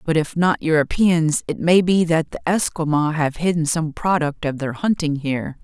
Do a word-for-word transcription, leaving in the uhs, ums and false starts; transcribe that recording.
but if not Europeans, it may be that the Esquimaux have hidden some product of their hunting here.